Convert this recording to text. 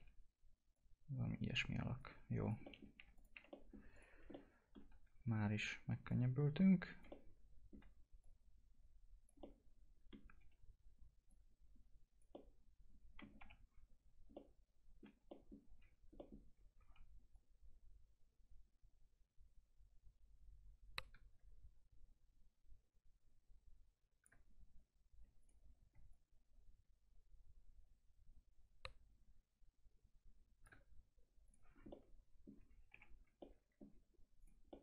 Valami ilyesmi alak. Jó. Már is megkönnyebbültünk.